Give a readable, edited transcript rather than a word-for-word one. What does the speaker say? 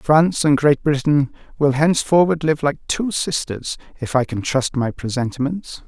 France and Great Britain will henceforward live like two sisters, if I can trust my presentiments.